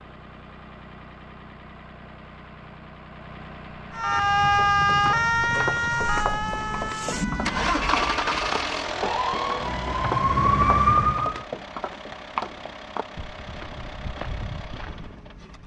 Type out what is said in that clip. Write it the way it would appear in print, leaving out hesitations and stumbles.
(no speech)